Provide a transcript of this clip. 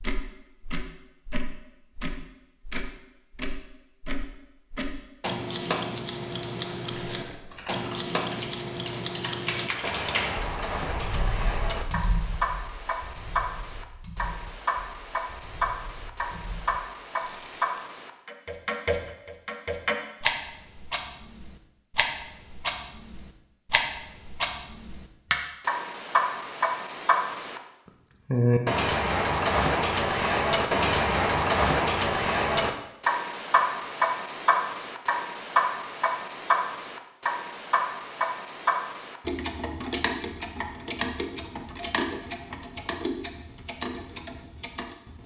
(no speech)